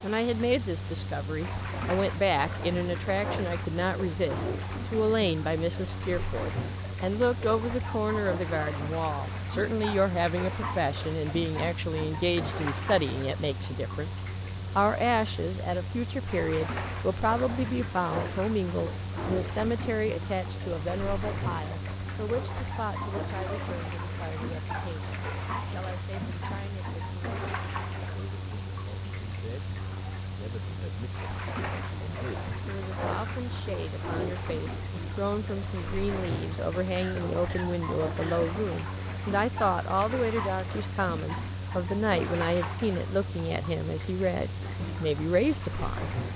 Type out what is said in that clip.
When I had made this discovery, I went back, in an attraction I could not resist, to a lane by Mrs. Steerforth's, and looked over the corner of the garden wall. Certainly your having a profession and being actually engaged in studying it makes a difference. Our ashes, at a future period, will probably be found commingled in a cemetery attached to a venerable pile, for which the spot to which I refer has acquired a reputation. Shall I say from China to Peru? There was a softened shade upon her face, thrown from some green leaves overhanging the open window of the low room, and I thought all the way to Doctors' Commons of the night when I had seen it looking at him as he read, maybe raised upon.